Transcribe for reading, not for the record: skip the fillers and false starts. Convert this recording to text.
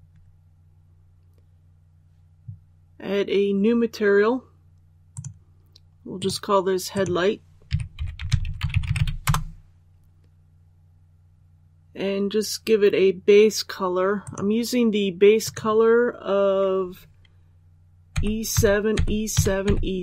Add a new material. We'll just call this headlight. And just give it a base color. I'm using the base color of E7, E7, E7.